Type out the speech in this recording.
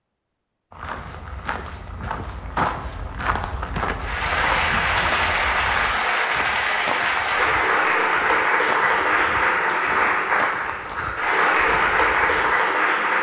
(no speech)